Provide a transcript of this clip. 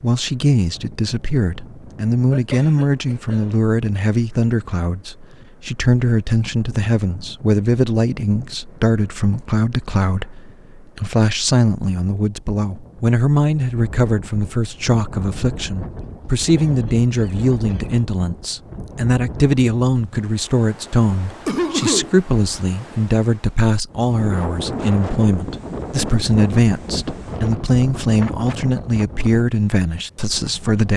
While she gazed, it disappeared, and the moon again emerging from the lurid and heavy thunderclouds, she turned her attention to the heavens, where the vivid lightnings darted from cloud to cloud and flashed silently on the woods below. When her mind had recovered from the first shock of affliction, perceiving the danger of yielding to indolence, and that activity alone could restore its tone, she scrupulously endeavored to pass all her hours in employment. This person advanced, and the playing flame alternately appeared and vanished. This is for the day.